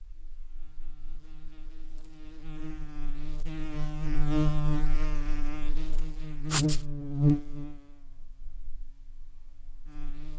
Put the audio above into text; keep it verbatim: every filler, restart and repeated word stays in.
(no speech)